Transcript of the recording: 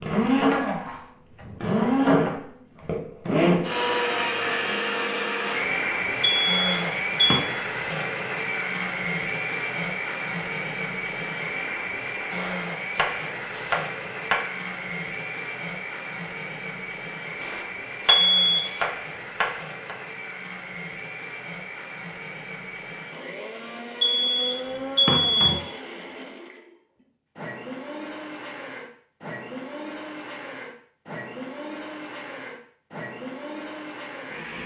(no speech)